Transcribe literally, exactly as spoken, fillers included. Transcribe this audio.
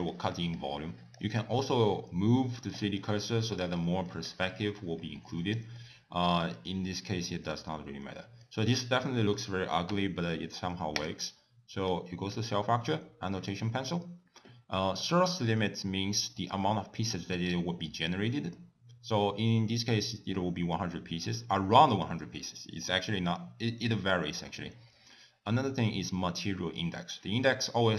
will cut in volume. You can also move the three D cursor so that the more perspective will be included. Uh, in this case, it does not really matter. So this definitely looks very ugly, but it somehow works. So you go to cell factor, annotation pencil. Uh, source limit means the amount of pieces that it will be generated. So in this case, it will be one hundred pieces, around one hundred pieces. It's actually not, it, it varies actually. Another thing is material index. The index always